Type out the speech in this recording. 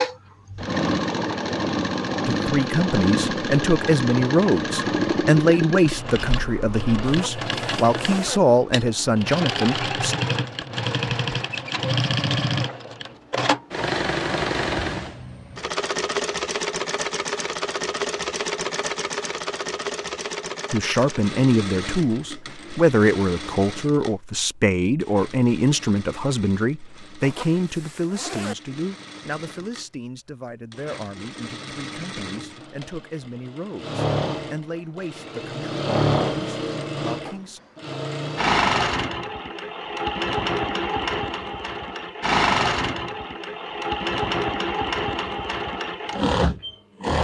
to 3 companies and took as many roads, and laid waste the country of the Hebrews, while King Saul and his son Jonathan to sharpen any of their tools, whether it were the coulter or the spade or any instrument of husbandry, they came to the Philistines to do. Now the Philistines divided their army into 3 companies and took as many roads, and laid waste the country of the Hebrews, while King Saul